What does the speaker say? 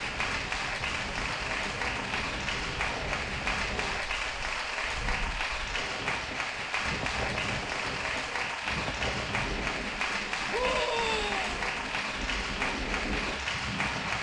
(no speech)